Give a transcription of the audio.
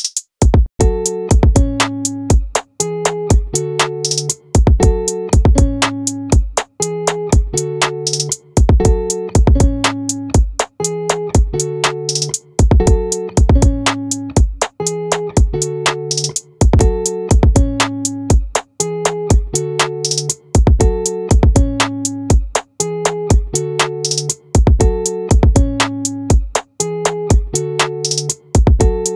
(no speech)